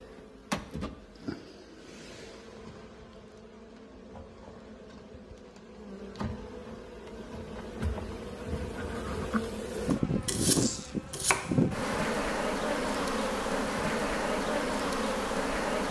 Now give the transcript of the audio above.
(no speech)